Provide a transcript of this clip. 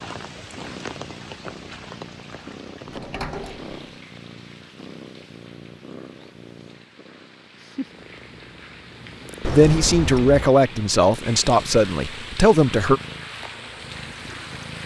Then he seemed to recollect himself and stopped suddenly. "Tell them to hurry."